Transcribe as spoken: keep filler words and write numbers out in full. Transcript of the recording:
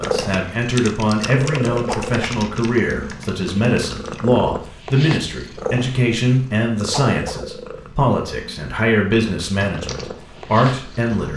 have entered upon every known professional career, such as medicine, law, the ministry, education and the sciences, politics and higher business management, art and literature.